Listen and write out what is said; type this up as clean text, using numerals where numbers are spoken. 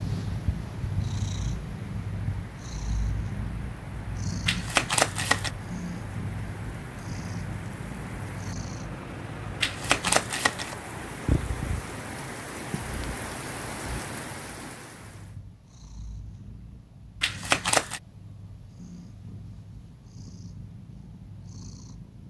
(no speech)